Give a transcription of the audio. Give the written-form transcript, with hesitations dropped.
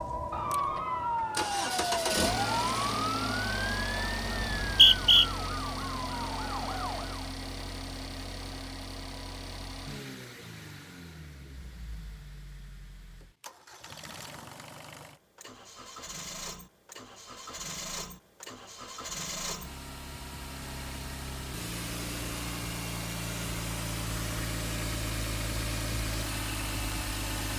(no speech)